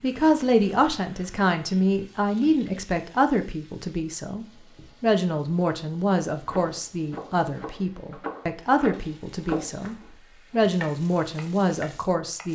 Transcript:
Because Lady Ushant is kind to me, I needn't expect other people to be so. Reginald Morton was, of course, the other people. Reginald Morton was, of course, the